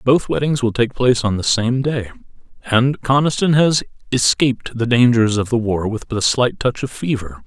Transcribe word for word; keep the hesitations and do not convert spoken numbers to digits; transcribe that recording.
Both weddings will take place on the same day, and Coniston has escaped the dangers of the war with but a slight touch of fever.